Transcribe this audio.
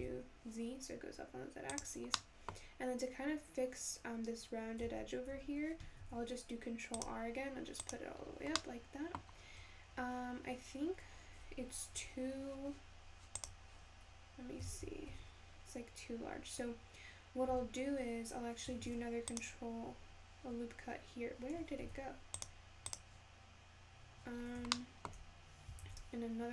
Z, so it goes up on the z-axis. And then to kind of fix this rounded edge over here, I'll just do Control R again and just put it all the way up like that. I think it's too, let me see, it's like too large. So what I'll do is I'll actually do another Control, a loop cut here. Where did it go? And another